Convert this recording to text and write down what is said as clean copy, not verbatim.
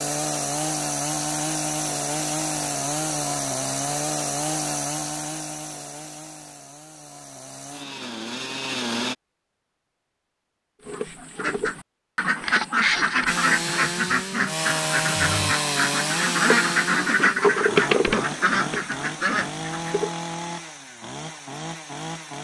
(no speech)